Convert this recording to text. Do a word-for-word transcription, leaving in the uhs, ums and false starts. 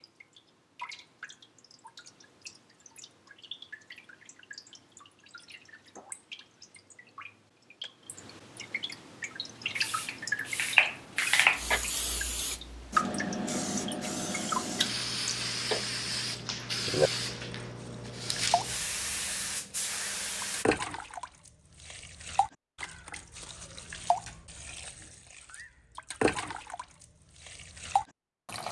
(no speech)